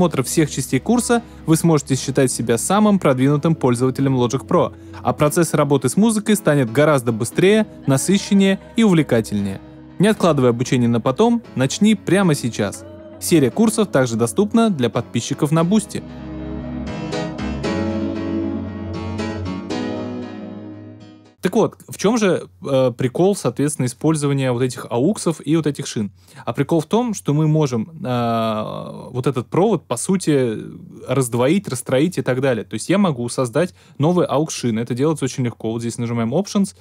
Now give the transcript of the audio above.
просмотра всех частей курса вы сможете считать себя самым продвинутым пользователем Logic Pro, а процесс работы с музыкой станет гораздо быстрее, насыщеннее и увлекательнее. Не откладывай обучение на потом, начни прямо сейчас. Серия курсов также доступна для подписчиков на Boosty. Так вот, в чем же прикол, соответственно, использования вот этих ауксов и вот этих шин? А прикол в том, что мы можем вот этот провод, по сути, раздвоить, расстроить и так далее. То есть я могу создать новый AUX-шины. Это делается очень легко. Вот здесь нажимаем Options,